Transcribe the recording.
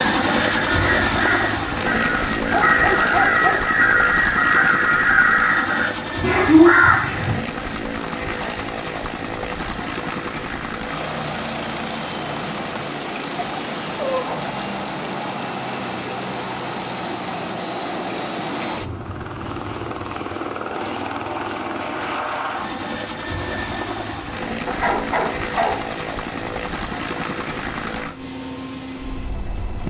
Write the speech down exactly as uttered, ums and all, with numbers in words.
(no speech)